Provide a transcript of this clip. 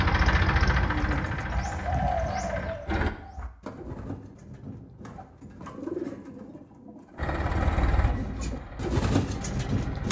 (no speech)